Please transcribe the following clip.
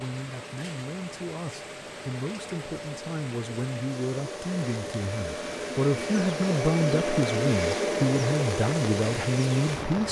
explained that men learned to us the most important time was when you were attending to him. For if you had not bound up his wounds, he would have died without having made peace